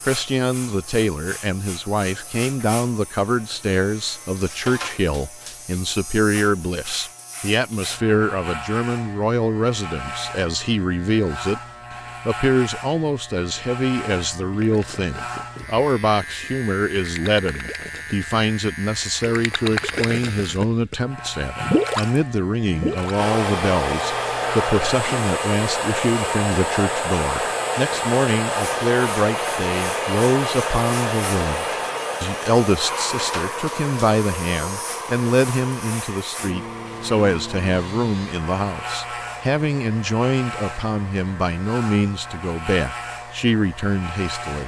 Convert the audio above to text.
Christian the tailor and his wife came down the covered stairs of the church hill in superior bliss. The atmosphere of a German royal residence, as he reveals it, appears almost as heavy as the real thing. Auerbach's humor is leaden. He finds it necessary to explain his own attempts at it. Amid the ringing of all the bells, the procession at last issued from the church door. Next morning, a clear, bright day rose upon the village. His eldest sister took him by the hand and led him into the street so as to have room in the house. Having enjoined upon him by no means to go back, she returned hastily.